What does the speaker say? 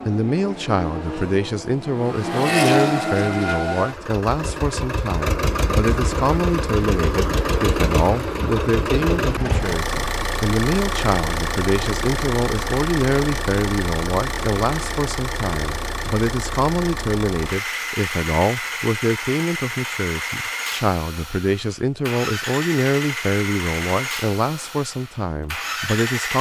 In the male child, the predaceous interval is ordinarily fairly well-marked and lasts for some time, but it is commonly terminated, if at all, with the attainment of maturity. In the male child, the predaceous interval is ordinarily fairly well-marked and lasts for some time, but it is commonly terminated, if at all, with the attainment of maturity. Child, the predaceous interval is ordinarily fairly well-marked and lasts for some time, but it is